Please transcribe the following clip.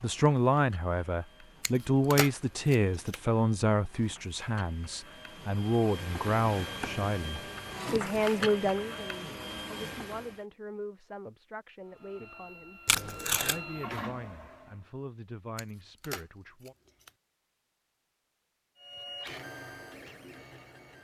The strong lion, however, licked always the tears that fell on Zarathustra's hands, and roared and growled shyly. His hands moved uneasily, as if he wanted them to remove some obstruction that weighed upon him. I be a diviner, and full of the divining spirit which